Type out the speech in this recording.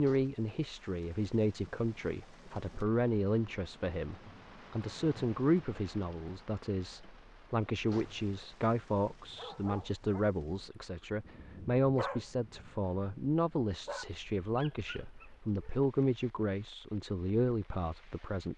scenery and history of his native country had a perennial interest for him, and a certain group of his novels, that is, Lancashire Witches, Guy Fawkes, the Manchester Rebels, etc., may almost be said to form a novelist's history of Lancashire, from the Pilgrimage of Grace until the early part of the present